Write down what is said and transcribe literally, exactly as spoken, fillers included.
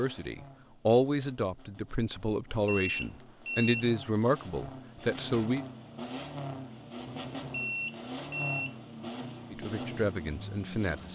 University always adopted the principle of toleration, and it is remarkable that so we of extravagance and fanaticism.